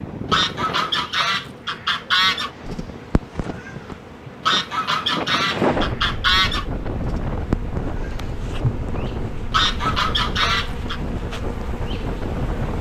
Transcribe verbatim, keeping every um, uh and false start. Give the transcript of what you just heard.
(no speech)